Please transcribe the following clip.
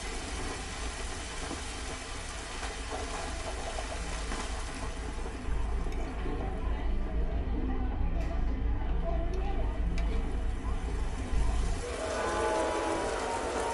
(no speech)